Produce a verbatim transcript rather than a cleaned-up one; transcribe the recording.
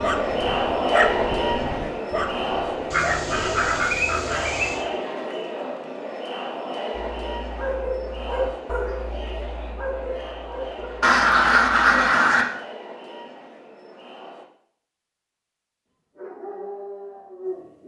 (no speech)